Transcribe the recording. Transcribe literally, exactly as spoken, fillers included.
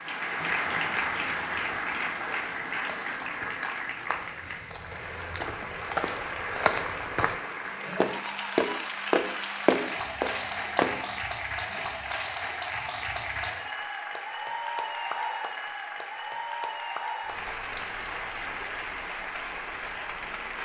(no speech)